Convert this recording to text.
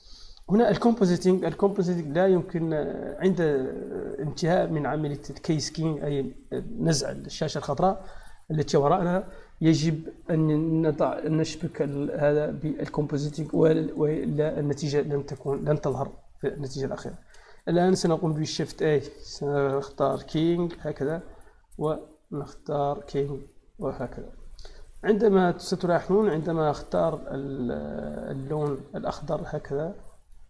هنا الكومبوزيتنج لا يمكن عند انتهاء من عملية الكيسكينج أي نزع الشاشة الخضراء التي وراءنا، يجب أن نشبك هذا بالكومبوزيتنج وإلا النتيجة لن تظهر في النتيجة الأخيرة. الآن سنقوم بالشيفت أي، سنختار كينج هكذا ونختار كينج وهكذا. عندما ستلاحظون عندما أختار اللون الأخضر هكذا